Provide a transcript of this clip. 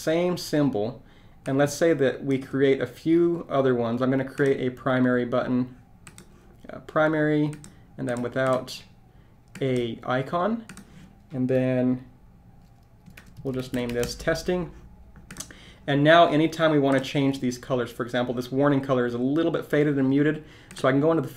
same symbol, and let's say that we create a few other ones. I'm going to create a primary button, primary, and then without a icon, and then we'll just name this testing. And now anytime we want to change these colors, for example, this warning color is a little bit faded and muted, so I can go into the